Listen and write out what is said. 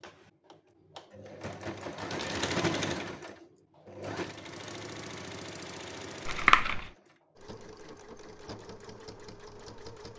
(no speech)